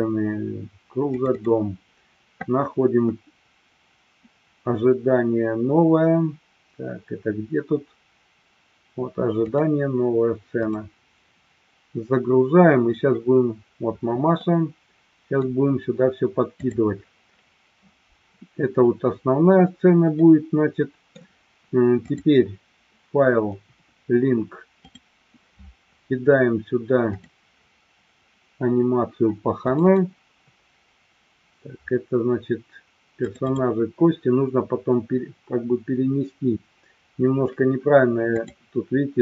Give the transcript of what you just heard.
Кругодом. Находим ожидание новое. Так, это где тут? Вот ожидание, новая сцена. Загружаем и сейчас будем, вот мамаша, сейчас будем сюда все подкидывать. Это вот основная сцена будет, значит. Теперь файл, линк. Кидаем сюда анимацию пахана. Так, это значит персонажи Кости нужно потом как бы перенести. Немножко неправильно. Тут видите,